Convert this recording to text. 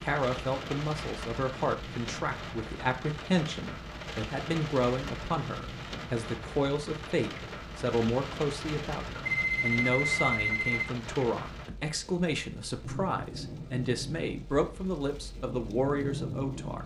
Kara felt the muscles of her heart contract with the apprehension that had been growing upon her as the coils of fate settled more closely about her, and no sign came from Turon. An exclamation of surprise and dismay broke from the lips of the warriors of Otar.